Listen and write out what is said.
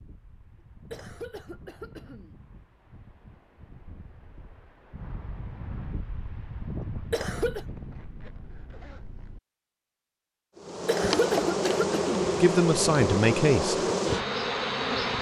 Give them a sign to make haste.